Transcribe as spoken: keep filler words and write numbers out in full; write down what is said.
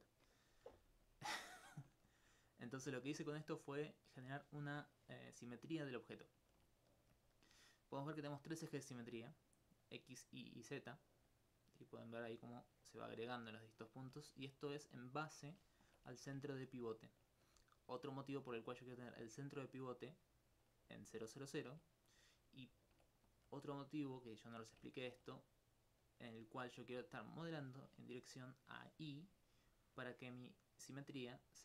Entonces lo que hice con esto fue generar una eh, simetría del objeto. Podemos ver que tenemos tres ejes de simetría, X, Y y Z. Y pueden ver ahí cómo se va agregando los distintos puntos. Y esto es en base al centro de pivote. Otro motivo por el cual yo quiero tener el centro de pivote en cero cero cero. Y otro motivo, que yo no les expliqué esto, en el cual yo quiero estar modelando en dirección a Y para que mi simetría